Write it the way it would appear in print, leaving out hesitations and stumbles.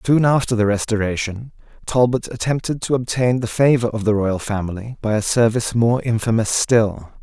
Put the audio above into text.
Soon after the Restoration, Talbot attempted to obtain the favour of the royal family by a service more infamous still.